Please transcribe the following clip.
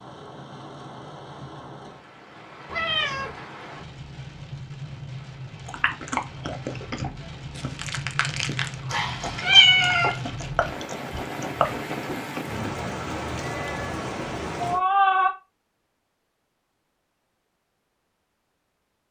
(no speech)